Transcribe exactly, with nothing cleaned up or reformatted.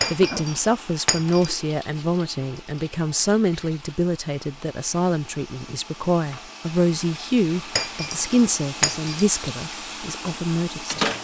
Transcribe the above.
The victim suffers from nausea and vomiting and becomes so mentally debilitated that asylum treatment is required. A rosy hue of the skin surface and viscera is often noticed.